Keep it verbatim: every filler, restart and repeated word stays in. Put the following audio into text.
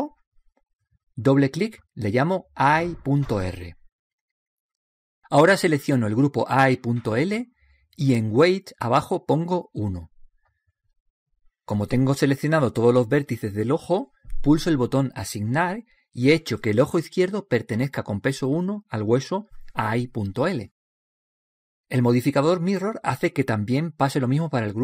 doble clic, le llamo i.r. Ahora selecciono el grupo i.l y en weight abajo pongo uno. Como tengo seleccionado todos los vértices del ojo, pulso el botón asignar y he hecho que el ojo izquierdo pertenezca con peso uno al hueso i.l. El modificador mirror hace que también pase lo mismo para el grupo